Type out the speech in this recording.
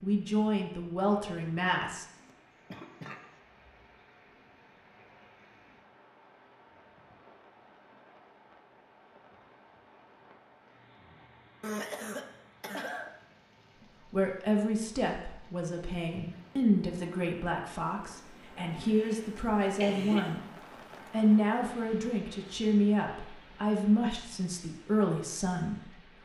We joined the weltering mass. Where every step was a pain. End of the great black fox, and here's the prize I've won. And now for a drink to cheer me up, I've mushed since the early sun.